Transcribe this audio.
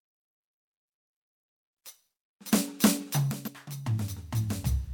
(no speech)